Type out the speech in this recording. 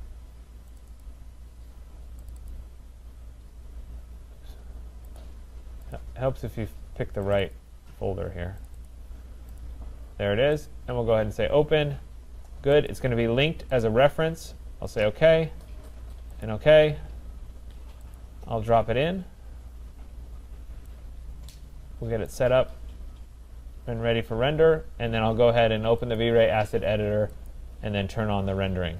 Helps if you pick the right folder here. There it is, and we'll go ahead and say open. Good, it's going to be linked as a reference. I'll say OK, and OK. I'll drop it in. We'll get it set up and ready for render, and then I'll go ahead and open the V-Ray asset editor and then turn on the rendering.